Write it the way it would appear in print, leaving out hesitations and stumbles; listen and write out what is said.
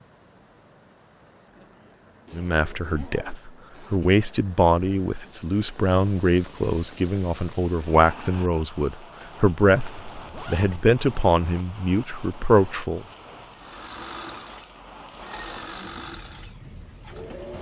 After her death, her wasted body with its loose brown grave clothes giving off an odor of wax and rosewood, her breath, the head bent upon him, mute, reproachful.